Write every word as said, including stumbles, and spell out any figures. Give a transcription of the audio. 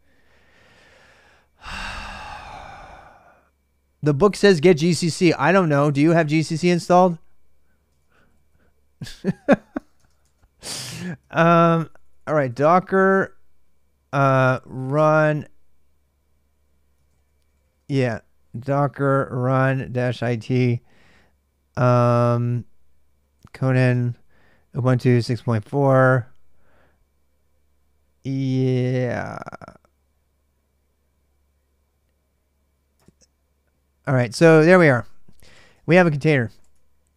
The book says get G C C. I don't know. Do you have G C C installed? um. All right. Docker. Uh. Run. Yeah. Docker run dash it. Um. Conan. Ubuntu six point four. Yeah. All right, so there we are. We have a container.